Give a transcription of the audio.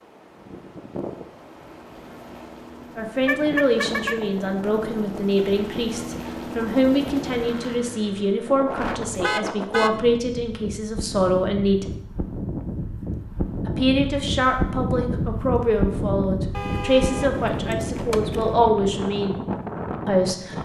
Our friendly relations remained unbroken with the neighbouring priests, from whom we continued to receive uniform courtesy as we cooperated in cases of sorrow and need. A period of sharp public opprobrium followed, traces of which I suppose will always remain.